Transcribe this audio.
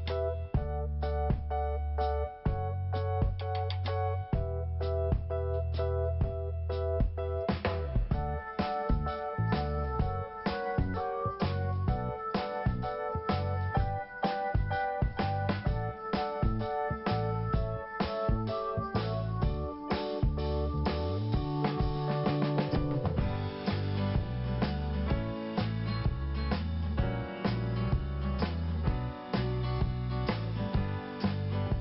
(no speech)